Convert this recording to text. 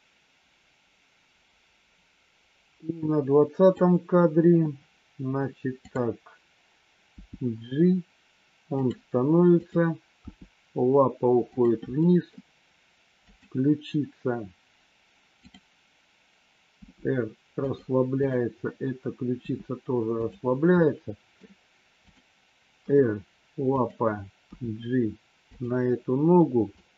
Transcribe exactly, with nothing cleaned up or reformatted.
И на двадцатом кадре, значит так, G, он становится, лапа уходит вниз, ключица R расслабляется, эта ключица тоже расслабляется, R, лапа G на эту ногу,